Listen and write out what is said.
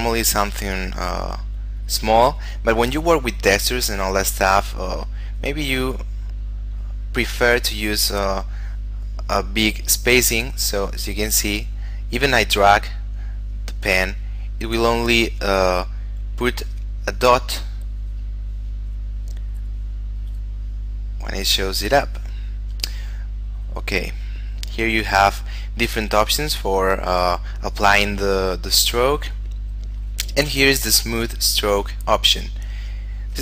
normally something small, but when you work with textures and all that stuff, maybe you prefer to use a big spacing. So as you can see, even I drag the pen, it will only put a dot when it shows it up. Okay, here you have different options for applying the stroke, and here is the smooth stroke option.